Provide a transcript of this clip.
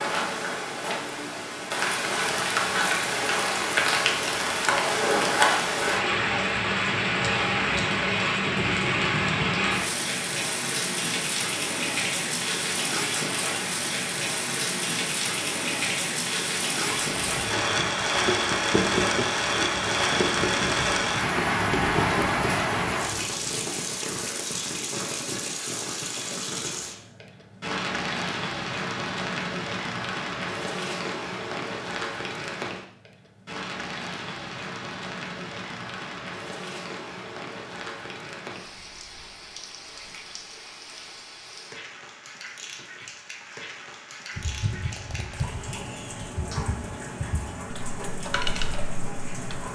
(no speech)